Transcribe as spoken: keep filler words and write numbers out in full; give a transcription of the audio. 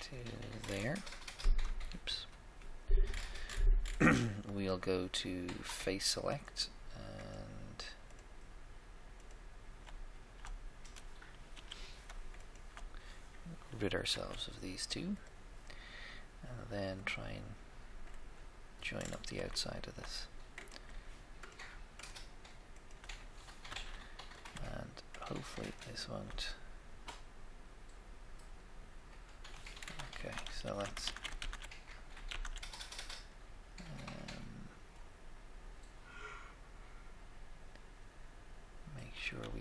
to there. Oops. We'll go to face select and rid ourselves of these two, and then try and join up the outside of this. And hopefully this won't. Okay, so let's um, make sure we